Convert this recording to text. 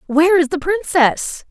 Where is the princess?